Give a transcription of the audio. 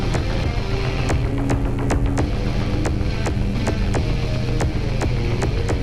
(no speech)